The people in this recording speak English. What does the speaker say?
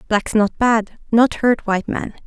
Black's not bad, not hurt white man.